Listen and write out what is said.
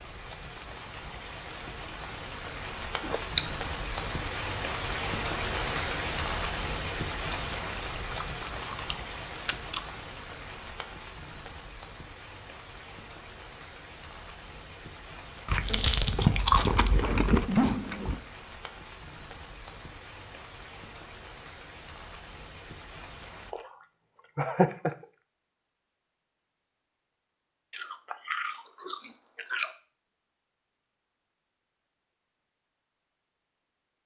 (no speech)